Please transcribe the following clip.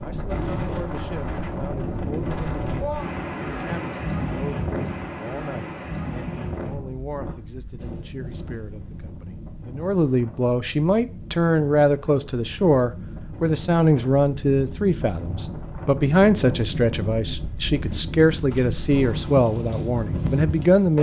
I slept on board the ship and found it colder than the camp. The captain rose briskly all night, and only warmth existed in the cheery spirit of the company. The northerly blow, she might turn rather close to the shore, where the soundings run to 3 fathoms. But behind such a stretch of ice she could scarcely get a sea or swell without warning, and had begun the